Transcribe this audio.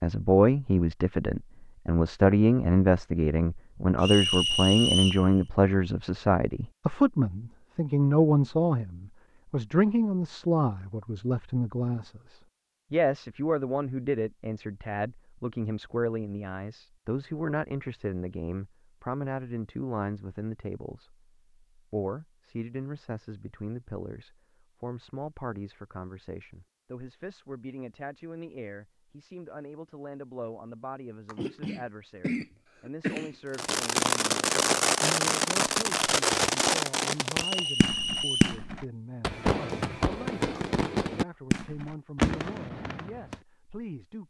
As a boy, he was diffident, and was studying and investigating when others were playing and enjoying the pleasures of society. A footman, thinking no one saw him, was drinking on the sly what was left in the glasses. "Yes, if you are the one who did it," answered Tad, looking him squarely in the eyes. Those who were not interested in the game promenaded in 2 lines within the tables, or, seated in recesses between the pillars, formed small parties for conversation. Though his fists were beating a tattoo in the air, he seemed unable to land a blow on the body of his elusive adversary, and this only served to Afterwards came one from Sonora. Yes, please do